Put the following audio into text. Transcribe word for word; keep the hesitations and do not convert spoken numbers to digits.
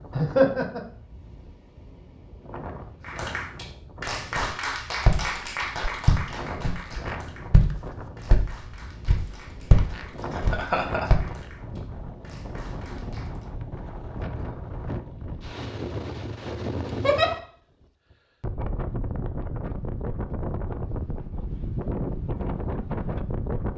(no speech)